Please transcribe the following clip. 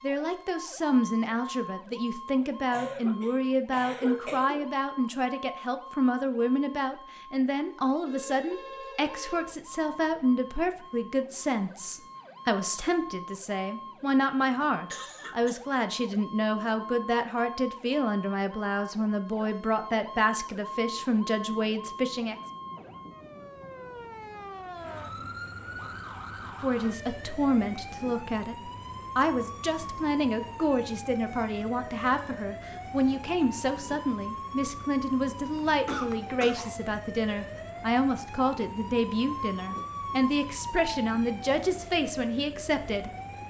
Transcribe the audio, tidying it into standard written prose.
They're like those sums in algebra that you think about and worry about and cry about and try to get help from other women about, and then, all of a sudden, X works itself out into perfectly good sense. I was tempted to say, why not my heart? I was glad she didn't know how good that heart did feel under my blouse when the boy brought that basket of fish from Judge Wade's fishing for it is a torment to look at it. I was just planning a gorgeous dinner party I want to have for her when you came so suddenly. Miss Clinton was delightfully gracious about the dinner. I almost called it the debut dinner. And the expression on the judge's face when he accepted.